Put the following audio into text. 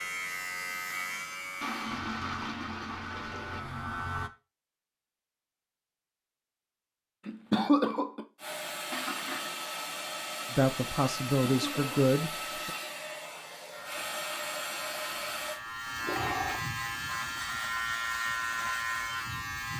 About the possibilities for good.